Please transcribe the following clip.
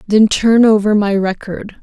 then turn over my record.